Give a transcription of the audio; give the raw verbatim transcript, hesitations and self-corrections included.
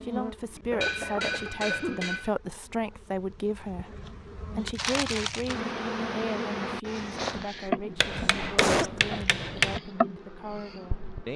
She longed for spirits so that she tasted them and felt the strength they would give her. And she greedily breathed in the air when the fumes of tobacco reached her from the door that opened into the corridor.